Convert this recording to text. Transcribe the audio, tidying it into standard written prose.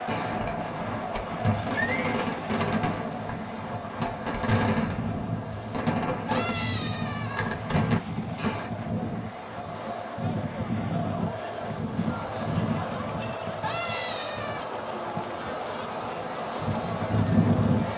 (no speech)